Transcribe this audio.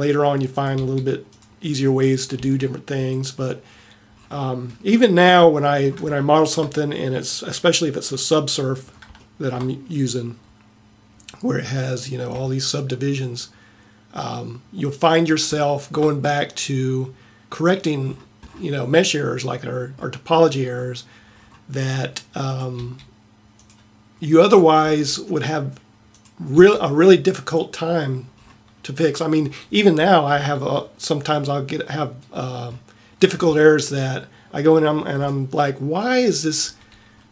Later on you find a little bit easier ways to do different things, but even now when I model something, and it's especially if it's a subsurf that I'm using, where it has, you know, all these subdivisions, you'll find yourself going back to correcting, you know, mesh errors like our topology errors that you otherwise would have a really difficult time to fix. I mean, even now I have sometimes I'll have difficult errors that I go in and I'm like, why is this